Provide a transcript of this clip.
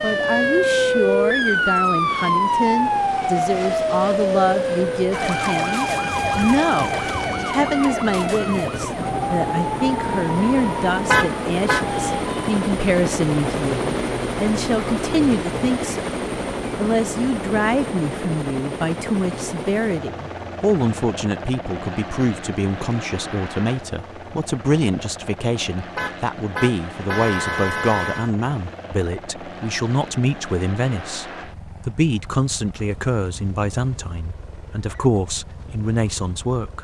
But are you sure your darling Huntington deserves all the love you give to him? No. Heaven is my witness that I think her mere dust and ashes in comparison with you, and shall continue to think so, unless you drive me from you by too much severity. All unfortunate people could be proved to be unconscious automata. What a brilliant justification that would be for the ways of both God and man. Billet, we shall not meet with in Venice. The bead constantly occurs in Byzantine, and of course in Renaissance work.